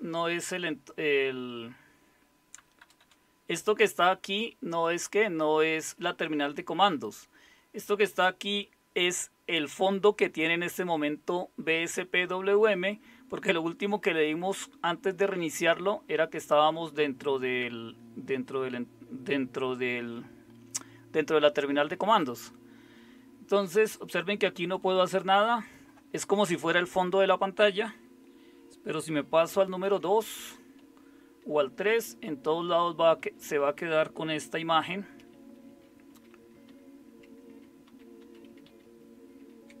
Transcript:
no es esto que está aquí no es la terminal de comandos. Esto que está aquí es el fondo que tiene en este momento BSPWM, porque lo último que le dimos antes de reiniciarlo era que estábamos dentro de la terminal de comandos. Entonces observen que aquí no puedo hacer nada, es como si fuera el fondo de la pantalla, pero si me paso al número 2 o al 3, en todos lados se va a quedar con esta imagen.